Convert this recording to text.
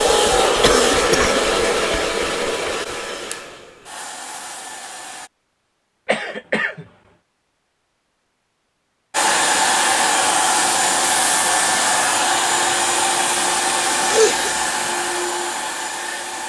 (no speech)